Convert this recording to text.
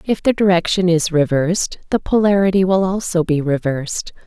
If the direction is reversed, the polarity will also be reversed.